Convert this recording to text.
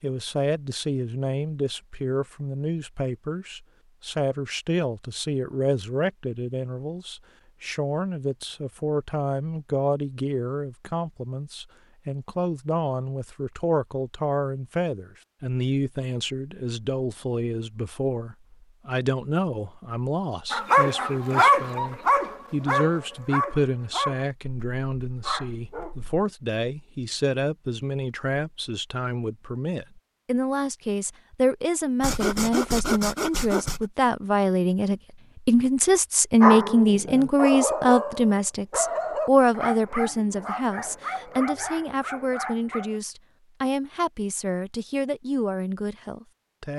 It was sad to see his name disappear from the newspapers, sadder still to see it resurrected at intervals, shorn of its aforetime gaudy gear of compliments and clothed on with rhetorical tar and feathers. And the youth answered as dolefully as before, "I don't know. I'm lost. As for this fellow, he deserves to be put in a sack and drowned in the sea." The fourth day, he set up as many traps as time would permit. In the last case, there is a method of manifesting our interest without violating etiquette. It consists in making these inquiries of the domestics or of other persons of the house, and of saying afterwards when introduced, "I am happy, sir, to hear that you are in good health."